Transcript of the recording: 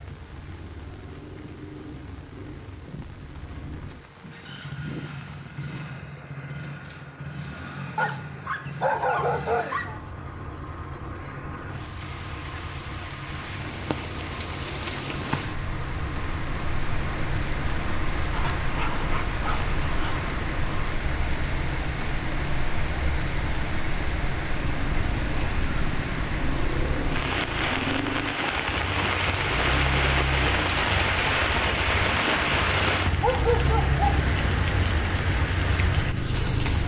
(no speech)